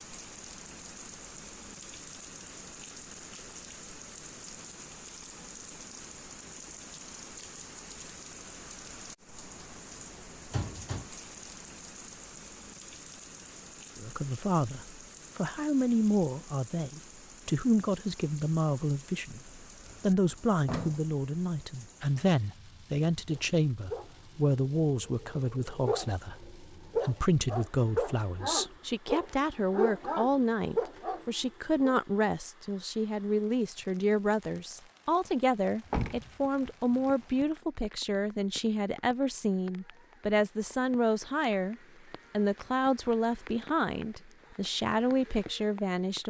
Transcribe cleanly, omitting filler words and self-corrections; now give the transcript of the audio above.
Of the Father, for how many more are they to whom God has given the marvel of vision than those blind whom the Lord enlightened? And then they entered a chamber where the walls were covered with hog's leather and printed with gold flowers. She kept at her work all night, for she could not rest till she had released her dear brothers. Altogether, it formed a more beautiful picture than she had ever seen. But as the sun rose higher, and the clouds were left behind, the shadowy picture vanished